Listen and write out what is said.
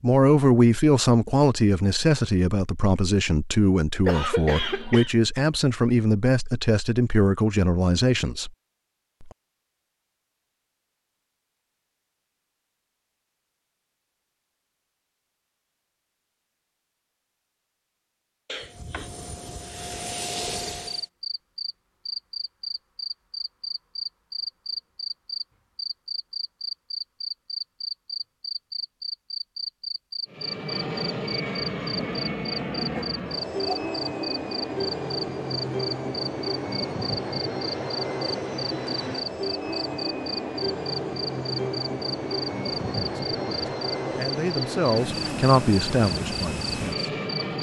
Moreover, we feel some quality of necessity about the proposition 2 and 204, which is absent from even the best attested empirical generalizations. Themselves cannot be established by